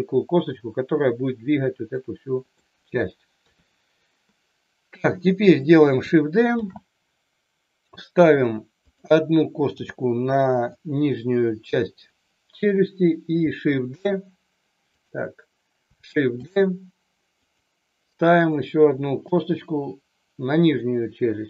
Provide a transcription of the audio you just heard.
такую косточку, которая будет двигать вот эту всю часть. Так, теперь делаем Shift-D. Ставим одну косточку на нижнюю часть челюсти и Shift-D. Так, Shift-D. Ставим еще одну косточку на нижнюю челюсть.